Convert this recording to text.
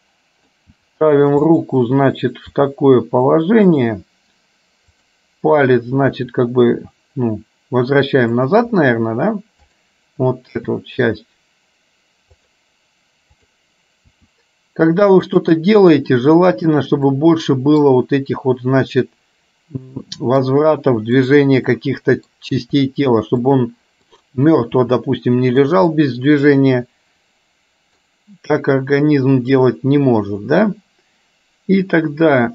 Ставим руку, значит, в такое положение. Палец, значит, как бы, ну, возвращаем назад, наверное, да? Вот эту вот часть. Когда вы что-то делаете, желательно, чтобы больше было вот этих вот, значит, возвратов движения каких-то частей тела, чтобы он мертво, допустим, не лежал без движения. Так организм делать не может, да? И тогда